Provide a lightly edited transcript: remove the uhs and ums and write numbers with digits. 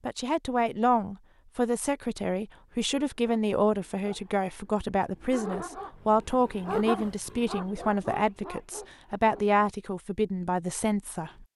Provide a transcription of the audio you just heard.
but she had to wait long, for the secretary, who should have given the order for her to go, forgot about the prisoners, while talking and even disputing with one of the advocates about the article forbidden by the censor.